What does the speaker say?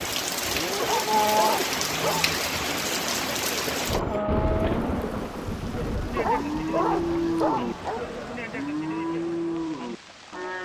(no speech)